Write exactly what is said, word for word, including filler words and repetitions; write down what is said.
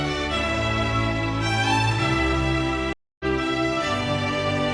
(no speech)